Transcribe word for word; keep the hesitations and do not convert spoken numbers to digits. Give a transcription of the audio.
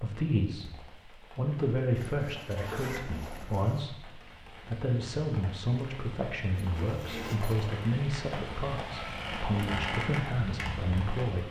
Of these, one of the very first that occurred to me was that there is seldom so much perfection in works composed of many separate parts, upon which different hands have been employed